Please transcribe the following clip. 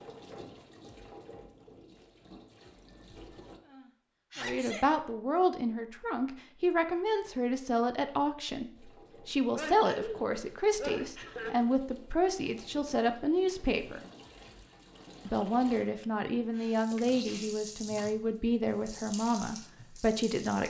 Worried about the world in her trunk, he recommends her to sell it at auction. She will sell it, of course, at Christie's, and with the proceeds she'll set up a newspaper. Belle wondered if not even the young lady he was to marry would be there with her mamma, but she did not